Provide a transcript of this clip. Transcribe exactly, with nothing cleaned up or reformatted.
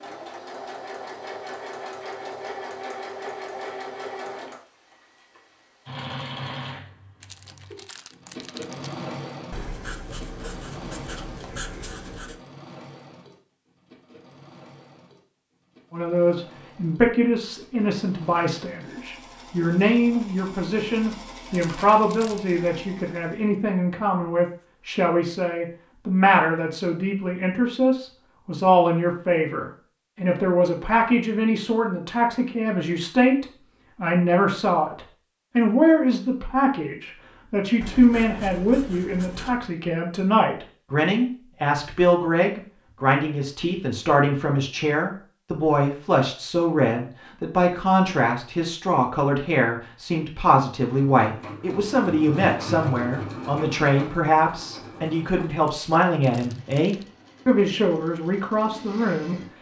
One of those ubiquitous innocent bystanders. Your name, your position, the improbability that you could have anything in common with, shall we say, the matter that so deeply interests us, was all in your favor. And if there was a package of any sort in the taxicab, as you state, I never saw it. And where is the package that you two men had with you in the taxicab tonight?" "Grinning?" asked Bill Gregg, grinding his teeth and starting from his chair. The boy flushed so red that by contrast his straw-colored hair seemed positively white. "It was somebody you met somewhere, on the train perhaps, and you couldn't help smiling at him, eh?" Of his shoulders recrossed the room